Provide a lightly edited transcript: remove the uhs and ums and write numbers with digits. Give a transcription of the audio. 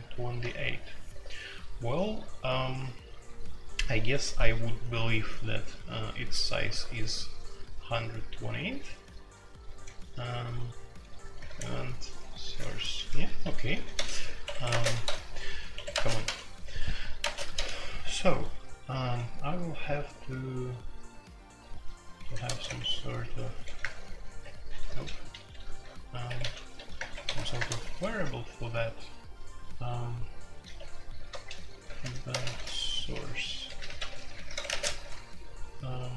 28. Well, I guess I would believe that its size is 128. And source, yeah, okay. Come on. So I will have to have some sort of some sort of variable for that. The source.